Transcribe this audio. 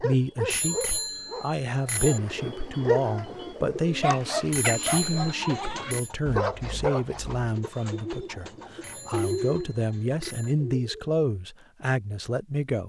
me a sheep. I have been a sheep too long, but they shall see that even the sheep will turn to save its lamb from the butcher. I'll go to them, yes, and in these clothes. Agnes, let me go.